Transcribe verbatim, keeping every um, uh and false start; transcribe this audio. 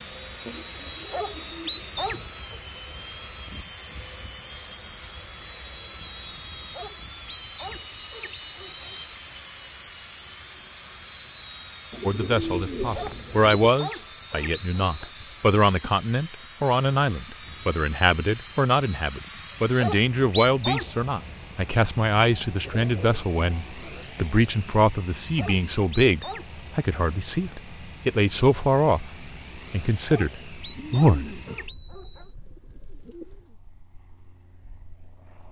Or the vessel if possible. Where I was, I yet knew not, whether on the continent or on an island, whether inhabited or not inhabited, whether in danger of wild beasts or not. I cast my eyes to the stranded vessel when, the breach and froth of the sea being so big, I could hardly see it. It lay so far off, and considered, Lord,